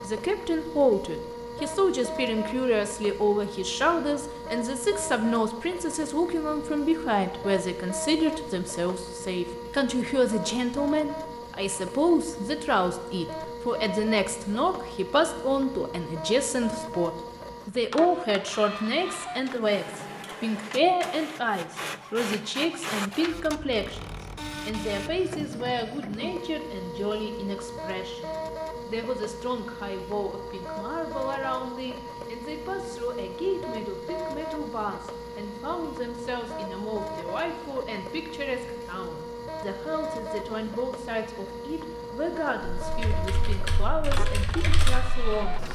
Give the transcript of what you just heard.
The captain halted. He soldiers peering curiously over his shoulders, and the 6 sub-North princesses looking on from behind, where they considered themselves safe. "Can't you hear the gentleman?" I suppose that roused it, for at the next knock he passed on to an adjacent spot. They all had short necks and legs, pink hair and eyes, rosy cheeks and pink complexions, and their faces were good-natured and jolly in expression. There was a strong high wall of pink marble around it, and they passed through a gate made of pink metal bars and found themselves in a most delightful and picturesque town. The houses that lined both sides of it were gardens filled with pink flowers and pink grass lawns.